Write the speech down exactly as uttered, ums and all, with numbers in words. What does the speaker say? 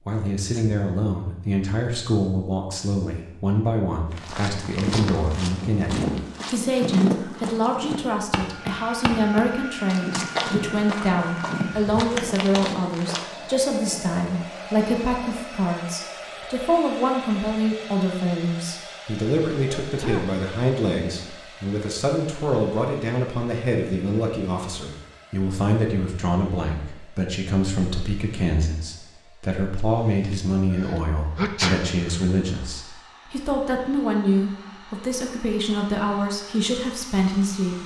While he is sitting there alone, the entire school will walk slowly, one by one, past the open door and look in at him. His agent had largely trusted a house in the American trade, which went down, along with several others, just at this time, like a pack of cards, to fall of one compelling other failures. He deliberately took the pig by the hind legs, and with a sudden twirl brought it down upon the head of the unlucky officer. You will find that you have drawn a blank, that she comes from Topeka, Kansas, that her pa made his money in oil, and that she is religious. He thought that no one knew of this occupation of the hours he should have spent in sleep.